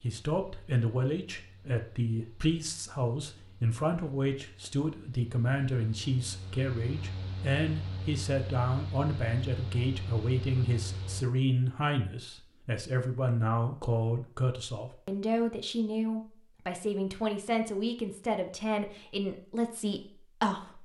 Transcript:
He stopped in the village at the priest's house, in front of which stood the commander-in-chief's carriage, and he sat down on a bench at the gate awaiting His Serene Highness, as everyone now called Kutuzov. Window that she knew, by saving 20 cents a week instead of 10 in, let's see,